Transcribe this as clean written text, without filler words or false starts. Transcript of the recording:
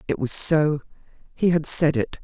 It was so. He had said it.